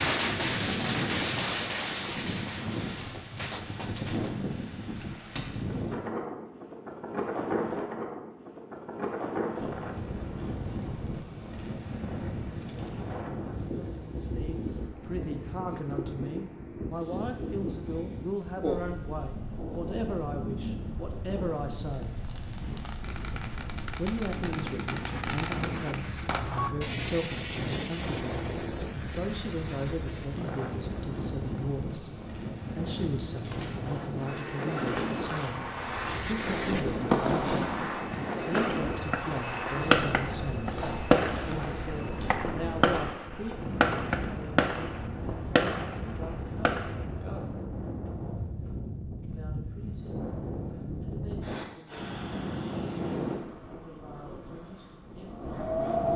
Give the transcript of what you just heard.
Prithee, hearken unto me. My wife Ilsebil will have her own way, whatever I wish, whatever I say. When the apple was ready, she came to her place and dressed herself as a country girl. So she went over the 7 hills to the 7 dwarfs. As she was saying, one commanded the window to the snow. Took the window and looked up. 3 drops of blood fell down the snow. Then he said, "Now what?